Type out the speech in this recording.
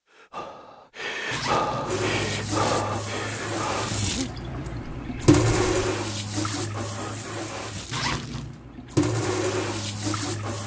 (no speech)